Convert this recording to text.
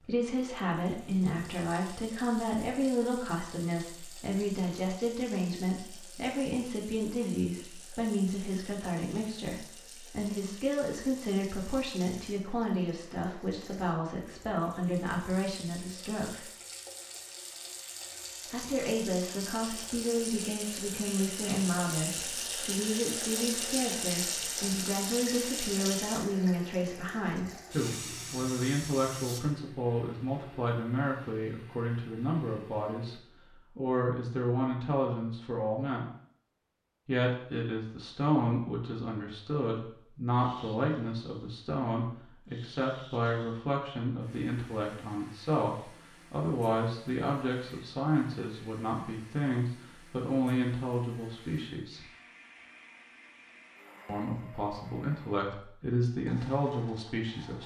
It is his habit in afterlife to combat every little costliness, every digestive derangement, every incipient disease by means of his cathartic mixture, and his skill is considered proportionate to the quantity of stuff which the bowels expel under the operation of his stroke. After Abus, the cough speedily begins to become looser and milder, to lose its serious character, and to gradually disappear without leaving a trace behind. 2. Whether the intellectual principle is multiplied numerically according to the number of bodies, or is there one intelligence for all men? Yet it is the stone which is understood, not the likeness of the stone, except by a reflection of the intellect on itself. Otherwise, the objects of sciences would not be things, but only intelligible species. Form of a possible intellect. It is the intelligible species of